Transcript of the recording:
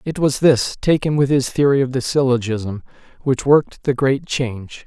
It was this, taken with his theory of the syllogism, which worked the great change.